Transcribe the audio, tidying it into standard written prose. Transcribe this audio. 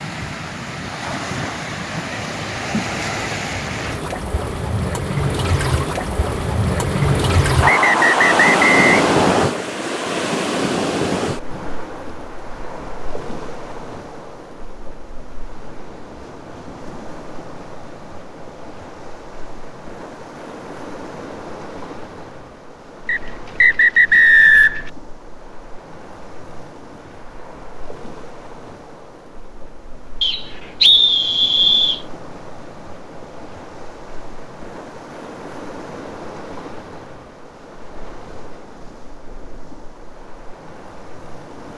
(no speech)